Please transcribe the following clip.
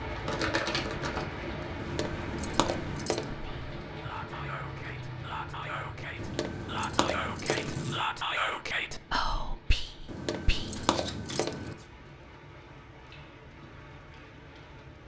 (no speech)